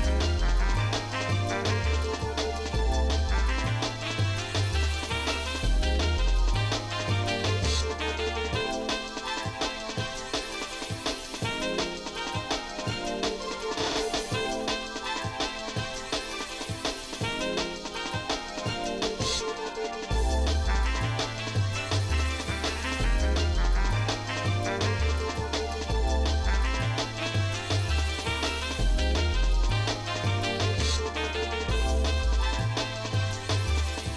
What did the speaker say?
(no speech)